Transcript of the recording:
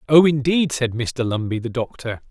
"Oh, indeed," said Mr. Lumbey, the doctor.